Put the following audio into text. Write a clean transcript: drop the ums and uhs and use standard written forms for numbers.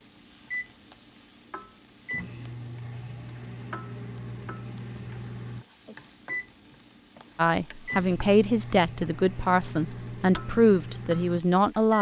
Having paid his debt to the good parson, and proved that he was not alive,